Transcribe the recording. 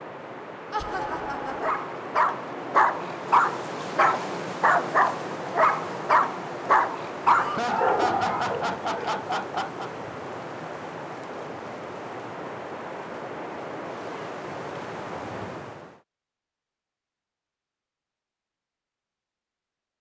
(no speech)